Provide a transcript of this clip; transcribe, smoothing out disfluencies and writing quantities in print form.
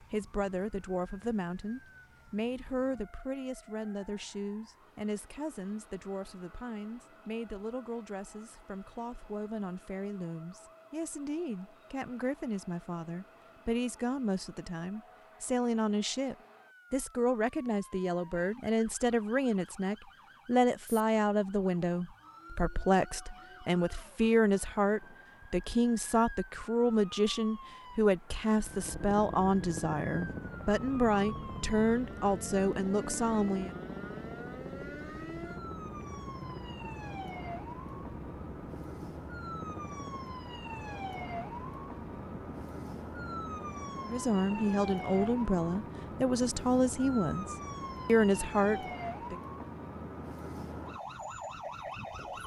His brother, the dwarf of the mountain, made her the prettiest red leather shoes, and his cousins, the dwarfs of the pines, made the little girl dresses from cloth woven on fairy looms. Yes, indeed, Captain Griffin is my father, but he's gone most of the time, sailing on his ship. This girl recognized the yellow bird, and instead of wringing its neck, let it fly out of the window. Perplexed, and with fear in his heart, the king sought the cruel magician who had cast the spell on Desire. Button Bright turned also and looked solemnly at his arm. He held an old umbrella that was as tall as he was. Fear in his heart,